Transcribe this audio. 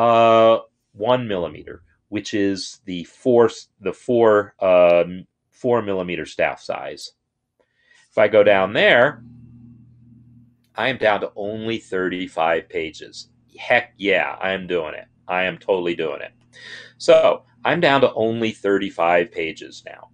1 millimeter, which is the 4 millimeter staff size. If I go down there, I am down to only 35 pages. Heck yeah, I am doing it. I am totally doing it. So I'm down to only 35 pages now.